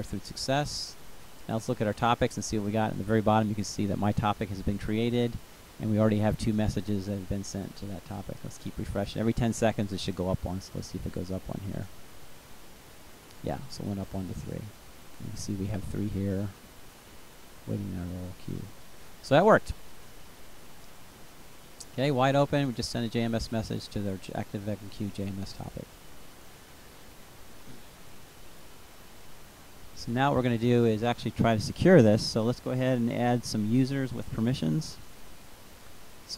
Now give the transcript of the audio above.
through success. Now let's look at our topics and see what we got. At the very bottom you can see that my topic has been created, and we already have 2 messages that have been sent to that topic. Let's keep refreshing. Every 10 seconds it should go up 1, so let's see if it goes up 1 here. Yeah, so it went up 1 to 3. You can see we have 3 here waiting in our little queue. So that worked. Okay, wide open. We just sent a JMS message to their ActiveMQ JMS topic. So now what we're going to do is actually try to secure this. So let's go ahead and add some users with permissions.